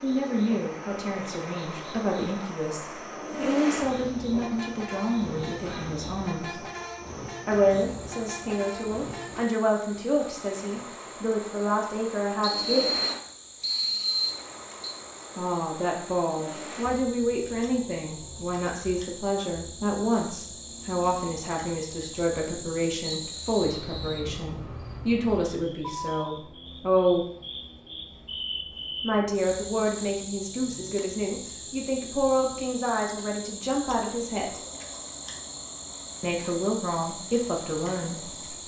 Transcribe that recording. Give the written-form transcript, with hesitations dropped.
We never knew how Terence arranged about the incubus. Lily seldom did not enter the drawing room with it in his arms. "Aweel," says King O'Toole, "and you're welcome to it," says he, "though it's the last acre I have to give." Ah, that ball! Why did we wait for anything? Why not seize the pleasure at once? How often is happiness destroyed by preparation, foolish preparation? You told us it would be so. Oh, my dear, at the word of making his goose as good as new, you'd think the poor old king's eyes were ready to jump out of his head. Nature will wrong, if left alone.